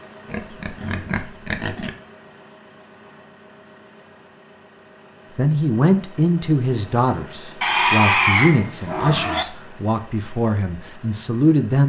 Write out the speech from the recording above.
Then he went into his daughters, whilst the eunuchs and ushers walked before him, and saluted them